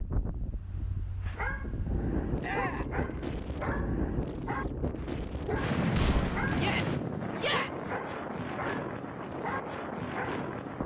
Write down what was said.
Yes! Yeah!